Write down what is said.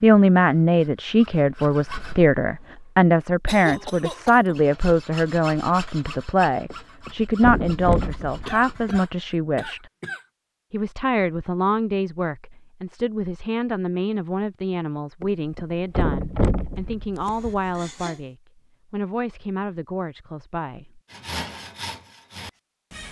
The only matinee that she cared for was the theater, and as her parents were decidedly opposed to her going often to the play, she could not indulge herself half as much as she wished. He was tired with a long day's work, and stood with his hand on the mane of one of the animals, waiting till they had done, and thinking all the while of Barbaik, when a voice came out of the gorge close by.